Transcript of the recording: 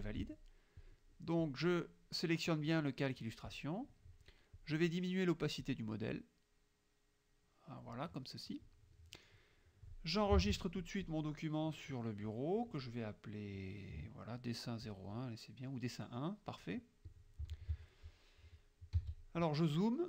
valide. Donc je sélectionne bien le calque illustration. Je vais diminuer l'opacité du modèle. Voilà, comme ceci. J'enregistre tout de suite mon document sur le bureau, que je vais appeler voilà, dessin 01, c'est bien, ou dessin 1, parfait. Alors je zoome,